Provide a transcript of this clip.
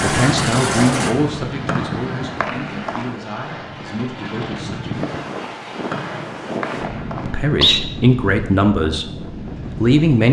The Transtar dream, all subject to its almost complete desire, is most devoted subject. Perished in great numbers, leaving many